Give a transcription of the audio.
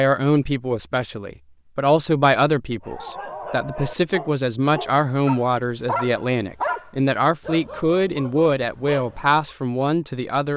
our own people especially, but also by other peoples, that the Pacific was as much our home waters as the Atlantic, and that our fleet could and would at will pass from one to the other